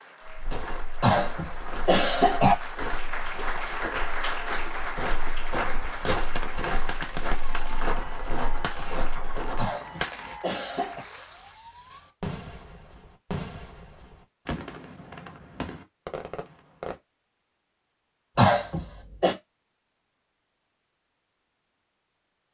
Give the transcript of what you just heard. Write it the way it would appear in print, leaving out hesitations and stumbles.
(no speech)